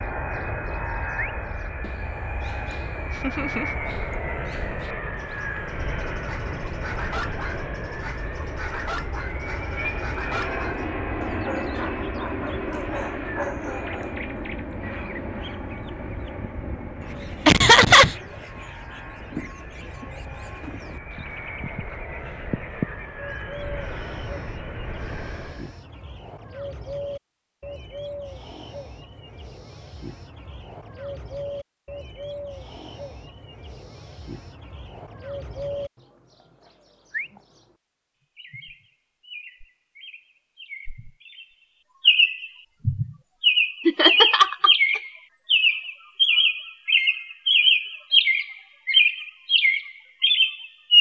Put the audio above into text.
(no speech)